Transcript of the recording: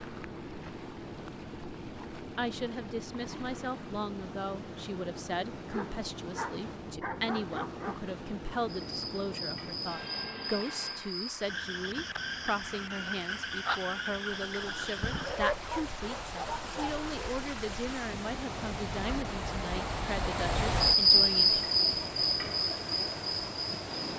"I should have dismissed myself long ago," she would have said, contemptuously, to anyone who could have compelled the disclosure of her thought. "Ghosts, too," said Julie, crossing her hands before her with a little shiver. "That completes it." "We only ordered the dinner and might have come to dine with you tonight," cried the Duchess, enjoying it.